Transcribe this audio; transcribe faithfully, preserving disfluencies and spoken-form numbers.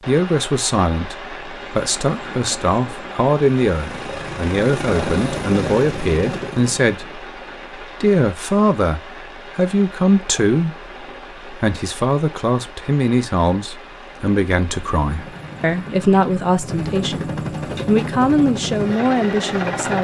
The ogress was silent, but stuck her staff hard in the earth, and the earth opened, and the boy appeared, and said, "Dear father, have you come too?" And his father clasped him in his arms, and began to cry. If not with ostentation, and we commonly show more ambition of self